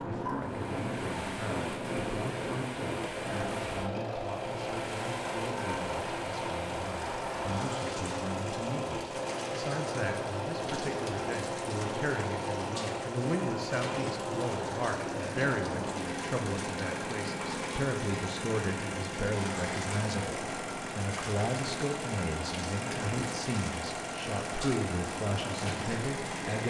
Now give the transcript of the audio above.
Besides that, this particular day, we were carrying it in the wind, and the wind was southeast blowing hard and very windy with trouble in bad places. Terribly distorted, it was barely recognizable, and a kaleidoscope maze of infinite scenes shot through with flashes of vivid,